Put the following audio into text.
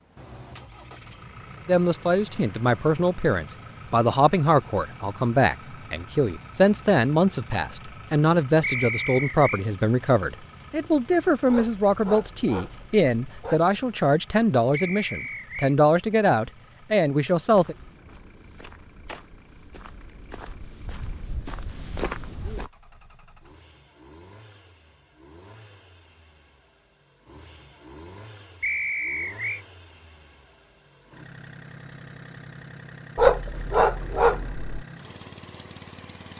Them the slightest hint of my personal appearance, by the hopping Harcourt, I'll come back and kill you. Since then, months have passed, and not a vestige of the stolen property has been recovered. It will differ from Mrs. Rockerbilt's tea in that I shall charge $10 admission, $10 to get out, and we shall sell it.